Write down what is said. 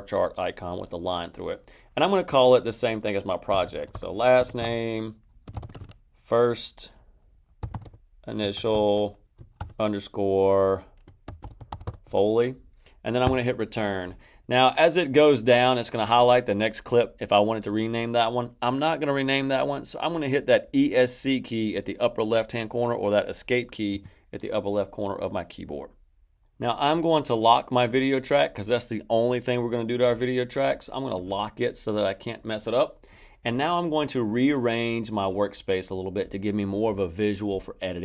chart icon with a line through it. And I'm going to call it the same thing as my project. So last name, first initial underscore Foley. And then I'm going to hit return. Now, as it goes down, it's going to highlight the next clip if I wanted to rename that one. I'm not going to rename that one, so I'm going to hit that ESC key at the upper left-hand corner or that escape key at the upper left corner of my keyboard. Now, I'm going to lock my video track because that's the only thing we're going to do to our video track. So I'm going to lock it so that I can't mess it up. And now I'm going to rearrange my workspace a little bit to give me more of a visual for editing.